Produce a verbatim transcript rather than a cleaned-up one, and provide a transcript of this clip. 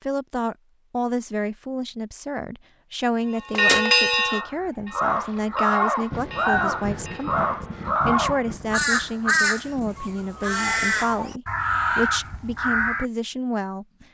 Philip thought all this very foolish and absurd, showing that they were unfit to take care of themselves, and that Guy was neglectful of his wife's comforts, in short, establishing his original opinion of their youth and folly, which became her position well,